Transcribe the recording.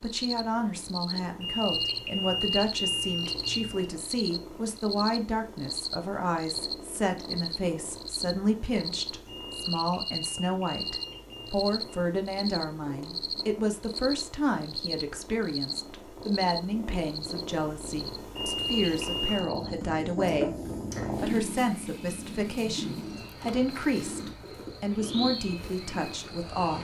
but she had on her small hat and coat, and what the Duchess seemed chiefly to see was the wide darkness of her eyes, set in a face suddenly pinched, small and snow-white. Poor Ferdinand Armine! It was the first time he had experienced the maddening pangs of jealousy. His fears of peril had died away, but her sense of mystification had increased and was more deeply touched with awe.